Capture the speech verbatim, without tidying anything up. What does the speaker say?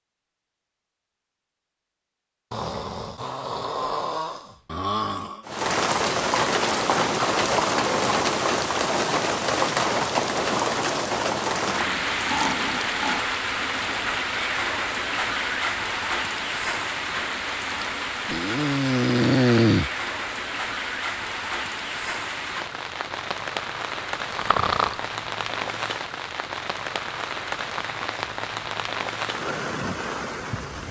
(no speech)